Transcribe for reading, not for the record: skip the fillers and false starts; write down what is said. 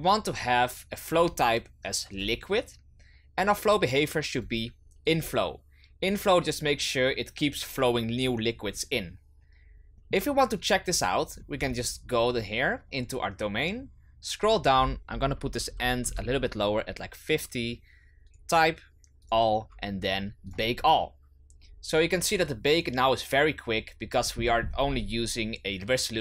We want to have a flow type as liquid, and our flow behavior should be inflow. Inflow just makes sure it keeps flowing new liquids in. If we want to check this out, we can just go here into our domain, scroll down. I'm gonna put this end a little bit lower at like 50, type all, and then bake all. So you can see that the bake now is very quick because we are only using a resolute